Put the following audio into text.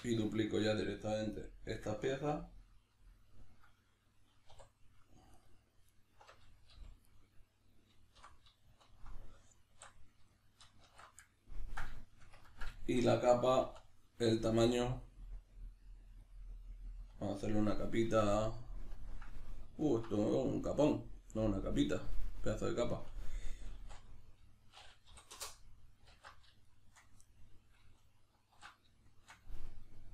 y duplico ya directamente esta pieza. Y la capa, el tamaño, vamos a hacerle una capita. Esto es un capón, no una capita, pedazo de capa.